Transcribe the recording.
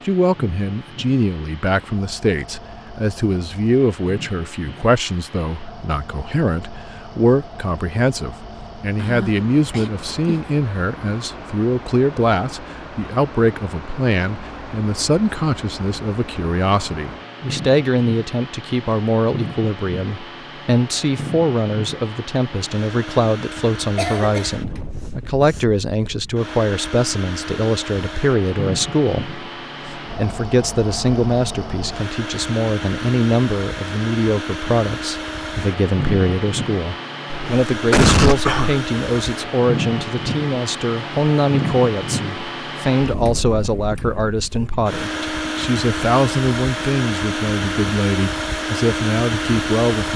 She welcomed him genially back from the States, as to his view of which her few questions, though not coherent, were comprehensive, and he had the amusement of seeing in her, as through a clear glass, the outbreak of a plan and the sudden consciousness of a curiosity. We stagger in the attempt to keep our moral equilibrium, and see forerunners of the tempest in every cloud that floats on the horizon. A collector is anxious to acquire specimens to illustrate a period or a school, and forgets that a single masterpiece can teach us more than any number of the mediocre products of a given period or school. One of the greatest schools of painting owes its origin to the tea master Honnami Koyatsu, famed also as a lacquer artist and potter. She's 1,001 things, replied the good lady, as if now to keep well with